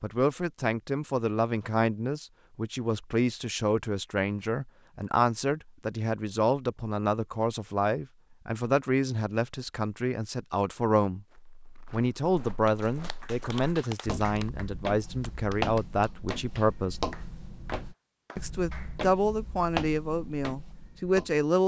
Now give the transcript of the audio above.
But Wilfrid thanked him for the loving kindness which he was pleased to show to a stranger, and answered that he had resolved upon another course of life, and for that reason had left his country and set out for Rome. When he told the brethren, they commended his design, and advised him to carry out that which he purposed. Mixed with double the quantity of oatmeal, to which a little